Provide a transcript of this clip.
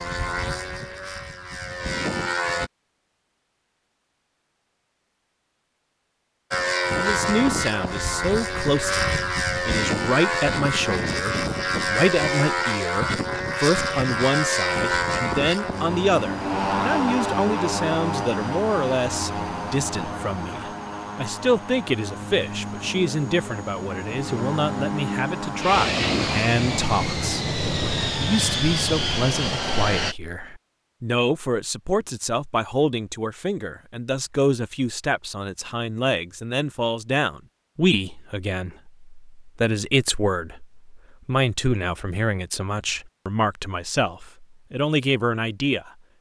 This new sound is so close to me. It is right at my shoulder, right at my ear, first on one side and then on the other. And I'm used only to sounds that are more or less distant from me. I still think it is a fish, but she is indifferent about what it is and will not let me have it to try. Anne Thomas. It used to be so pleasant and quiet here. No, for it supports itself by holding to her finger, and thus goes a few steps on its hind legs and then falls down. We, again. That is its word. Mine too now from hearing it so much. Remarked to myself. It only gave her an idea.